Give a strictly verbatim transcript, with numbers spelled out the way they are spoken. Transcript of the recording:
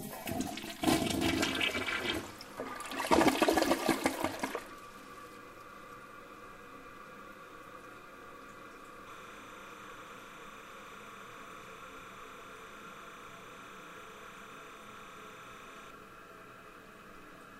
(no speech)